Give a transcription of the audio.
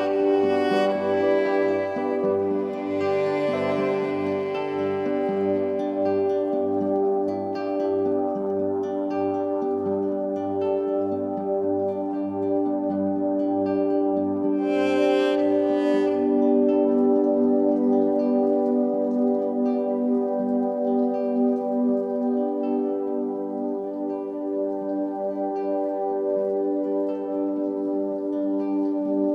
(no speech)